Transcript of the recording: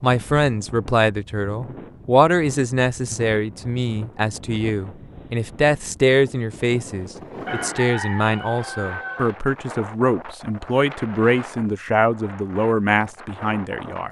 "My friends," replied the turtle, "water is as necessary to me as to you, and if death stares in your faces, it stares in mine also." For a purchase of ropes employed to brace in the shrouds of the lower masts behind their yard.